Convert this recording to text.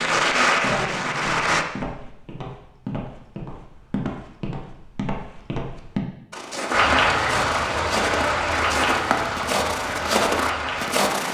(no speech)